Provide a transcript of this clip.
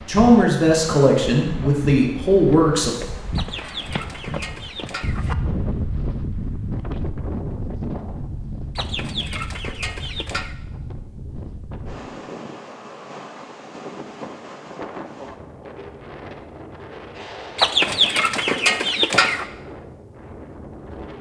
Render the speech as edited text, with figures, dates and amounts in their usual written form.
Chalmers vest collection with the whole works of